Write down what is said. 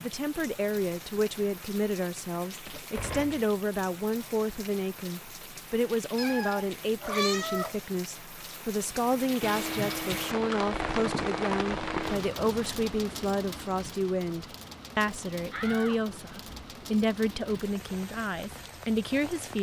The tempered area to which we had committed ourselves extended over about 1/4 of an acre, but it was only about 1/8 of an inch in thickness, for the scalding gas jets were shorn off close to the ground by the oversweeping flood of frosty wind. The ambassador, Inouyasa, endeavored to open the king's eyes, and to cure his fears